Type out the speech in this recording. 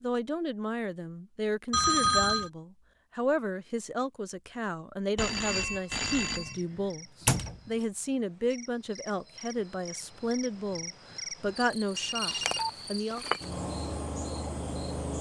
Though I don't admire them, they are considered valuable. However, his elk was a cow, and they don't have as nice teeth as do bulls. They had seen a big bunch of elk headed by a splendid bull, but got no shot, and the elk...